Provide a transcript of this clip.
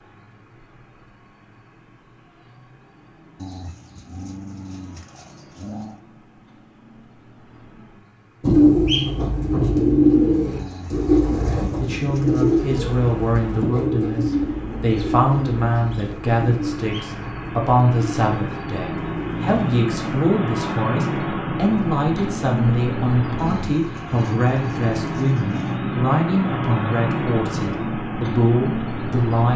The children of Israel were in the wilderness. They found a man that gathered sticks upon the Sabbath day. How he explored this forest and lighted suddenly on a party of red-dressed women riding upon red horses. The bull, the lion,